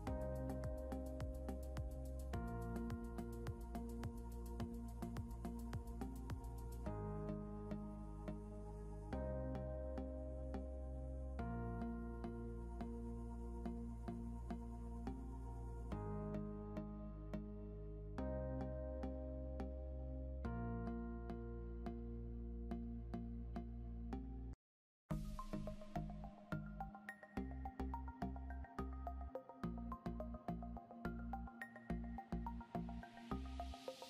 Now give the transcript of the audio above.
(no speech)